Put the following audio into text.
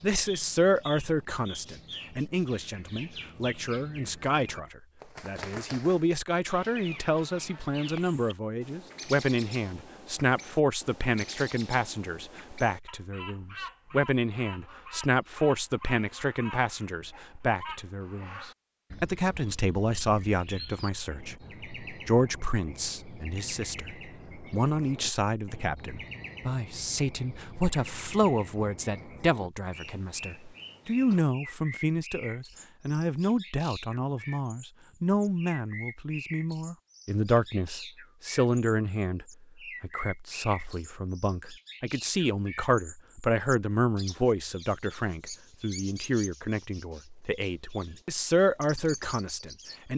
This is Sir Arthur Coniston, an English gentleman, lecturer and sky trotter. That is, he will be a sky trotter. He tells us he plans a number of voyages. Weapon in hand, Snap forced the panic-stricken passengers back to their rooms. Weapon in hand, Snap forced the panic-stricken passengers back to their rooms. At the captain's table I saw the object of my search. George Prince and his sister, one on each side of the captain. By Satan, what a flow of words that devil driver can muster. Do you know, from Venus to Earth, and I have no doubt on all of Mars, no man will please me more? In the darkness, cylinder in hand, I crept softly from the bunk. I could see only Carter, but I heard the murmuring voice of Dr. Frank through the interior connecting door to A20. Sir Arthur Coniston,